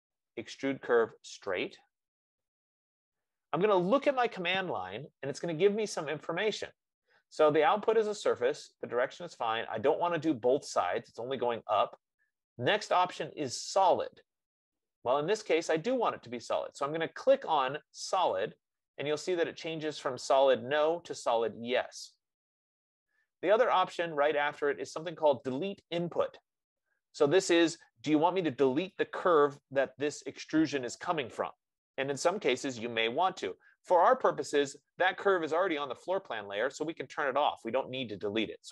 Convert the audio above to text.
extrude curve straight. I'm going to look at my command line, and it's going to give me some information. So the output is a surface. The direction is fine. I don't want to do both sides. It's only going up. Next option is solid. Well, in this case, I do want it to be solid. So I'm going to click on solid, and you'll see that it changes from solid no to solid yes. The other option right after it is something called delete input. So this is, do you want me to delete the curve that this extrusion is coming from? And in some cases, you may want to. For our purposes, that curve is already on the floor plan layer, so we can turn it off. We don't need to delete it.